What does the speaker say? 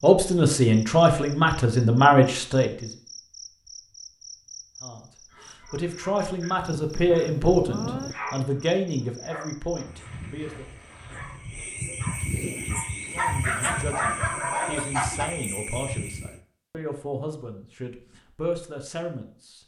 Obstinacy in trifling matters in the marriage state is hard. But if trifling matters appear important, and the gaining of every point be as the he is insane or partially so. 3 or 4 husbands should burst their cerements